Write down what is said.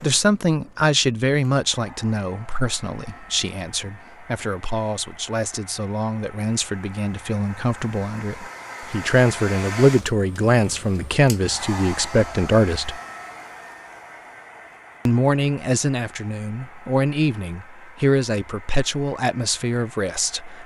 "There's something I should very much like to know, personally," she answered, after a pause which lasted so long that Ransford began to feel uncomfortable under it. He transferred an obligatory glance from the canvas to the expectant artist. In morning as in afternoon, or in evening, here is a perpetual atmosphere of rest,